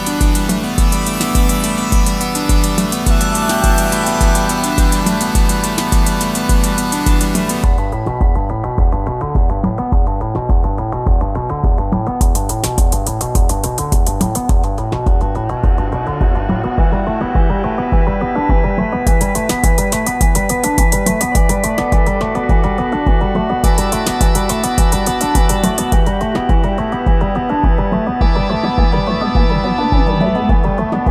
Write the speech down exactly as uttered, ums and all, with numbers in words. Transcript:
(no speech)